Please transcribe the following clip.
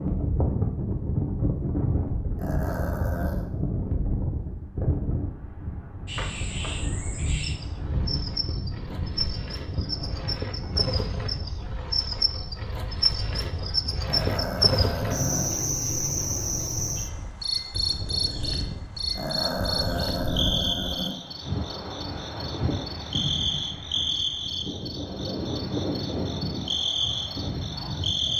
(no speech)